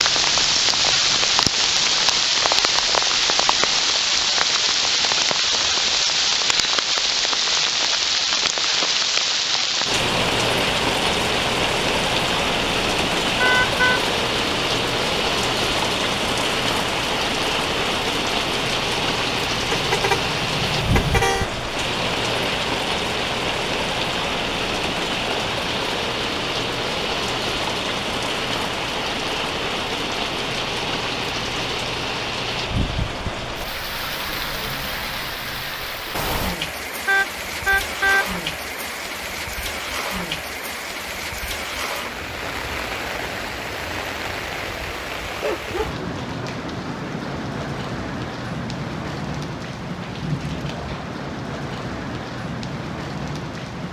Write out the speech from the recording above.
(no speech)